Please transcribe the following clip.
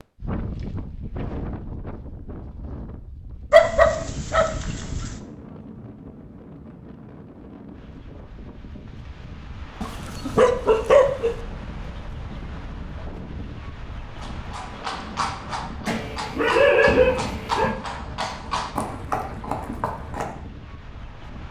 (no speech)